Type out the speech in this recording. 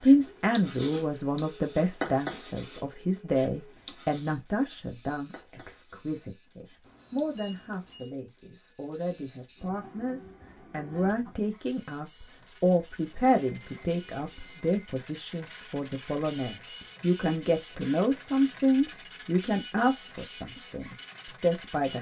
Prince Andrew was one of the best dancers of his day, and Natasha danced exquisitely. More than half the ladies already had partners and were taking up or preparing to take up their positions for the Polonaise. You can get to know something, you can ask for something. Just by the